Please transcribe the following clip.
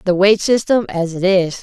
the weight system as it is.